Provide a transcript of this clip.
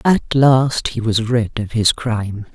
At last he was rid of his crime.